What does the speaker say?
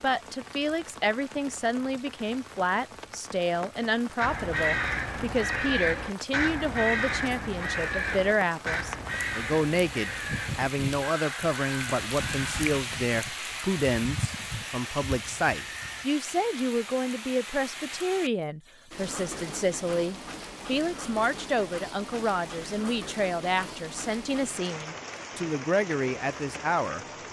But to Felix, everything suddenly became flat, stale, and unprofitable because Peter continued to hold the championship of bitter apples. They go naked, having no other covering but what conceals their pudends from public sight. You said you were going to be a Presbyterian, persisted Cicely. Felix marched over to Uncle Roger's and we trailed after, scenting a scene. To the Gregory at this hour,